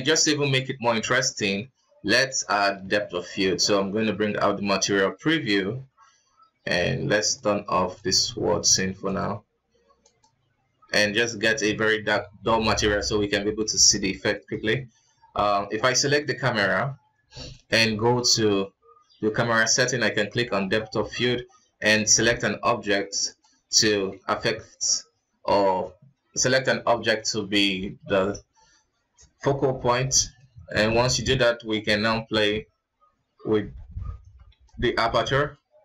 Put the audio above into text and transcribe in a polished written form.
Just to even make it more interesting, let's add depth of field. So I'm going to bring out the material preview, and let's turn off this word scene for now, and just get a very dark dull material so we can be able to see the effect quickly. If I select the camera and go to the camera setting, I can click on depth of field and select an object to affect, or select an object to be the focal point. And once you do that, we can now play with the aperture.